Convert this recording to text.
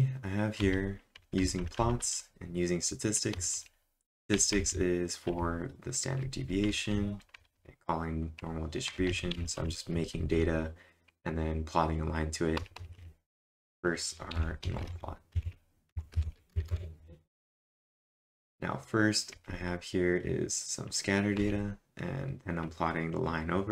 I have here using plots and using statistics. Statistics is for the standard deviation and calling normal distribution. So I'm just making data and then plotting a line to it. First, our null plot. Now first I have here is some scatter data, and then I'm plotting the line over